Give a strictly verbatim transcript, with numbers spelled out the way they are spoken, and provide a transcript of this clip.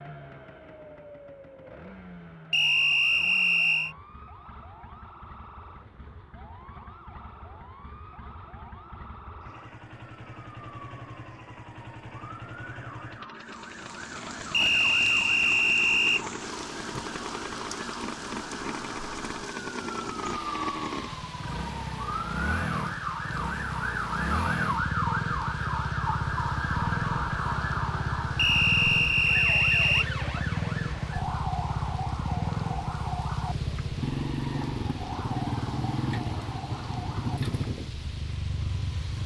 (no speech)